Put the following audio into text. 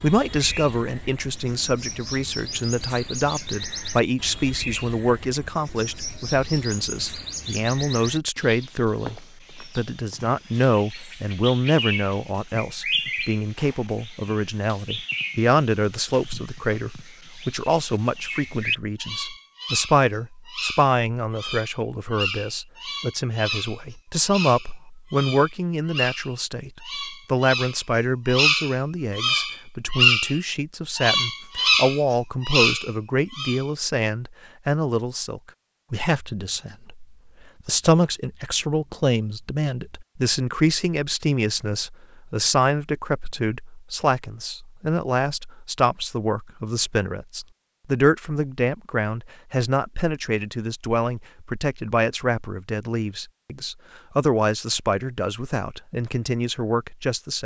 We might discover an interesting subject of research in the type adopted by each species when the work is accomplished without hindrances. The animal knows its trade thoroughly, but it does not know and will never know aught else, being incapable of originality. Beyond it are the slopes of the crater, which are also much frequented regions. The spider, spying on the threshold of her abyss, lets him have his way. To sum up, when working in the natural state, the labyrinth spider builds around the eggs, between 2 sheets of satin, a wall composed of a great deal of sand and a little silk. We have to descend. The stomach's inexorable claims demand it. This increasing abstemiousness, the sign of decrepitude, slackens, and at last stops the work of the spinnerets. The dirt from the damp ground has not penetrated to this dwelling, protected by its wrapper of dead leaves. Otherwise the spider does without, and continues her work just the same.